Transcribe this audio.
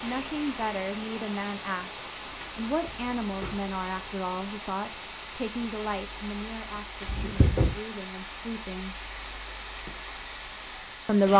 Nothing better need a man ask. And what animals men are, after all, he thought, taking delight in the mere act of eating, breathing, and sleeping. From the